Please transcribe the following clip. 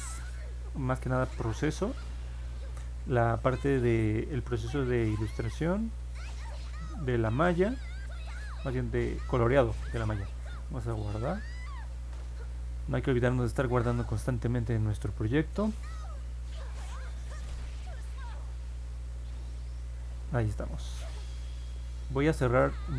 más que nada proceso, la parte del proceso de ilustración de la malla, más bien de coloreado de la malla. Vamos a guardar. No hay que olvidarnos de estar guardando constantemente en nuestro proyecto. Ahí estamos. Voy a cerrar